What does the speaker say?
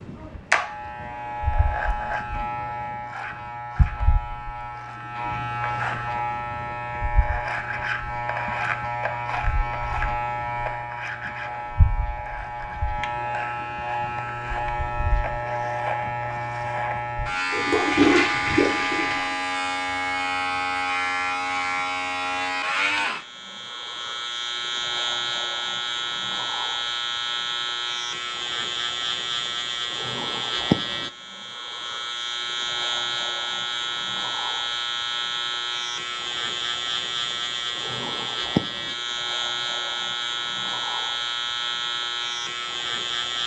(no speech)